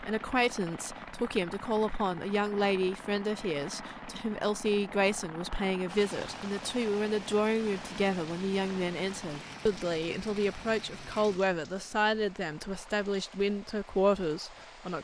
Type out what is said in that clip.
an acquaintance took him to call upon a young lady friend of his to whom Elsie Grayson was paying a visit, and the two were in the drawing room together when the young men entered. Until the approach of cold weather decided them to establish winter quarters on